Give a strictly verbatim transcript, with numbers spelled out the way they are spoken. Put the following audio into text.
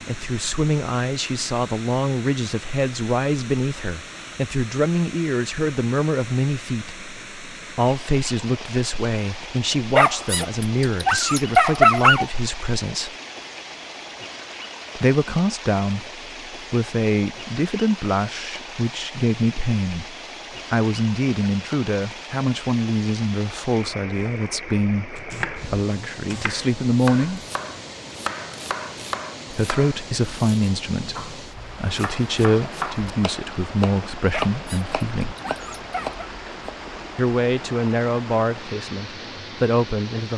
and through swimming eyes she saw the long ridges of heads rise beneath her, and through drumming ears heard the murmur of many feet. All faces looked this way, and she watched them as a mirror to see the reflected light of his presence. They were cast down with a diffident blush which gave me pain. I was indeed an intruder. How much one loses under a false idea of its being a luxury to sleep in the morning. Her throat is a fine instrument. I shall teach her to use it with more expression and feeling. Your way to a narrow barred casement that opened into the